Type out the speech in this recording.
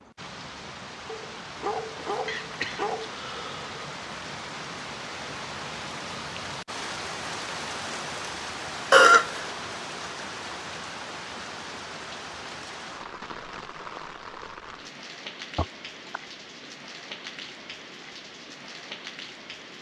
(no speech)